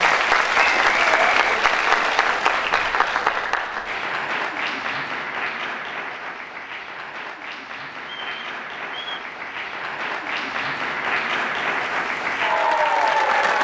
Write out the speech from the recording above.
(no speech)